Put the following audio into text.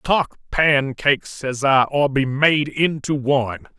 talk pancakes, says I, or be made into wine.